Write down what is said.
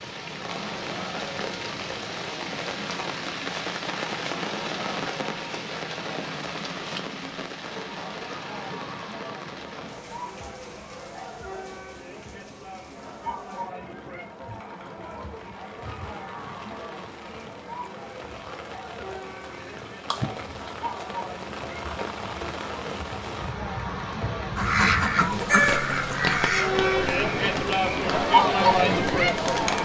Get